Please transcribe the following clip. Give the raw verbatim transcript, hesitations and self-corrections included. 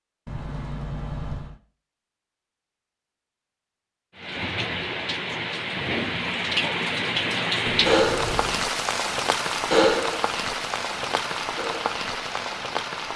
(no speech)